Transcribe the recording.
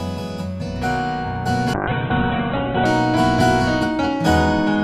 (no speech)